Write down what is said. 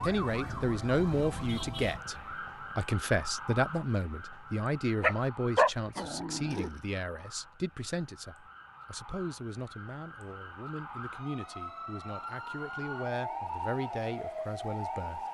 At any rate, there is no more for you to get. I confess that at that moment, the idea of my boy's chance of succeeding with the heiress did present itself. I suppose there was not a man or a woman in the community who was not accurately aware of the very day of Crasweller's birth.